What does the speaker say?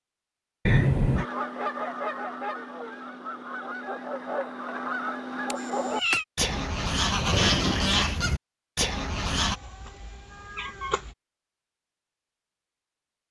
(no speech)